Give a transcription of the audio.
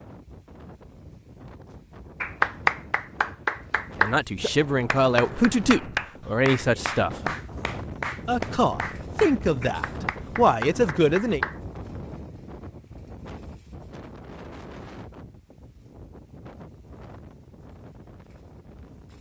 And not to shiver and call out "Hoo-toot-toot" or any such stuff. A cock. Think of that. Why, it's as good as an 8.